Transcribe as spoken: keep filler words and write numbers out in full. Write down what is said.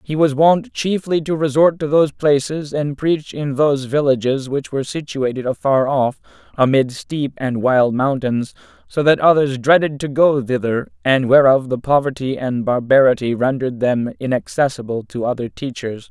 He was wont chiefly to resort to those places and preach in those villages which were situated afar off, amid steep and wild mountains, so that others dreaded to go thither, and whereof the poverty and barbarity rendered them inaccessible to other teachers.